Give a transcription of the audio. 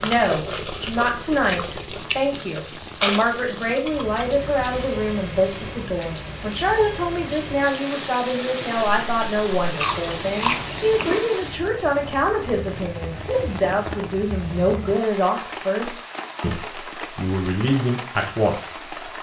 No, not tonight. Thank you." And Margaret gravely lighted her out of the room and bolted the door. "When Charlotte told me just now you were sobbing Miss Hale, I thought no wonder, poor thing. He is leaving the church on account of his opinions. His doubts would do him no good at Oxford." "You will release him at once."